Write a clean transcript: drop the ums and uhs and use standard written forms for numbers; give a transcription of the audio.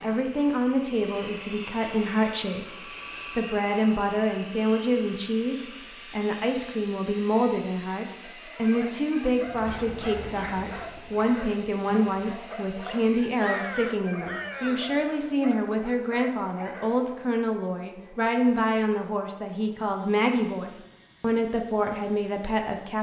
Everything on the table is to be cut in heart shape. The bread and butter and sandwiches and cheese, and the ice cream will be molded in hearts, and the 2 big frosted cakes are hearts, 1 pink and 1 white, with candy arrows sticking in them. You've surely seen her with her grandfather, old Colonel Lloyd, riding by on the horse that he calls Maggie Boy. One at the fort had made a pet of Captain